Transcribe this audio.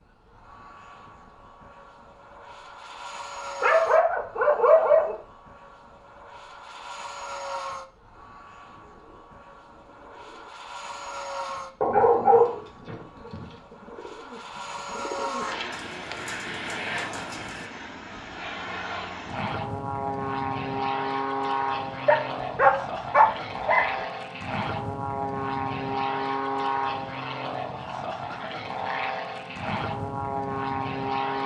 (no speech)